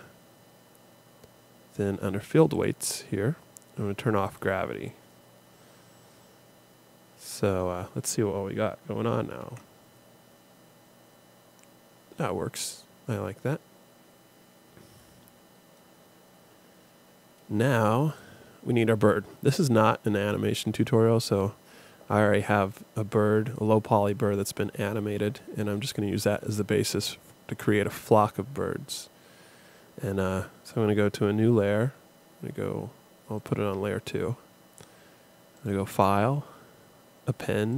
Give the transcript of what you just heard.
Then under field weights here, I'm going to turn off gravity. So let's see what we got going on now. That works. I like that. Now we need our bird. This is not an animation tutorial, so I already have a bird, a low poly bird that's been animated, and I'm just going to use that as the basis to create a flock of birds. And so I'm going to go to a new layer. I'll put it on layer 2. I'm going to go File, Append.